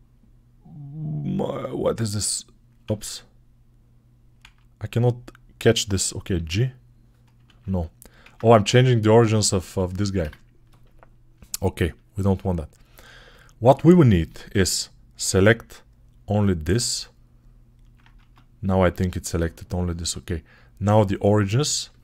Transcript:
What is this? Oops. I cannot catch this. Okay, G. No. Oh, I'm changing the origins of this guy. Okay, we don't want that. What we will need is select only this. Now I think it selected only this. Okay. Now the origins.